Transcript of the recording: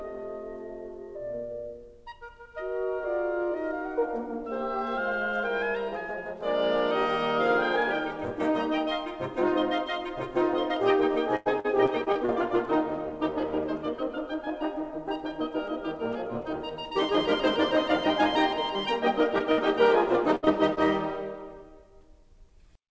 (no speech)